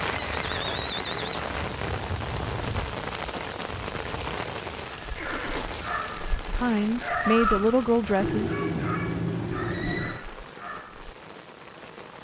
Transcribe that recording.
Heinz made the little girl dresses